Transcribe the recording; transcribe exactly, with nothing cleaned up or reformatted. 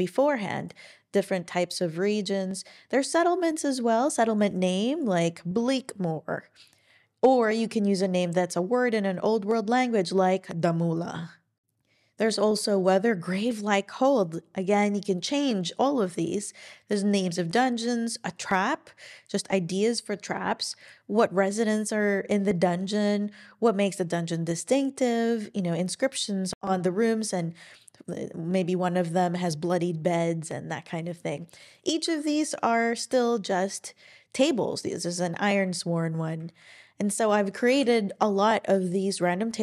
beforehand, different types of regions. There's settlements as well, settlement name like Bleakmoor. Or you can use a name that's a word in an Old World language like Damula. There's also weather grave-like hold. Again, you can change all of these. There's names of dungeons, a trap, just ideas for traps, what residents are in the dungeon, what makes the dungeon distinctive, you know, inscriptions on the rooms, and maybe one of them has bloodied beds and that kind of thing. Each of these are still just tables. This is an Ironsworn one. And so I've created a lot of these random tables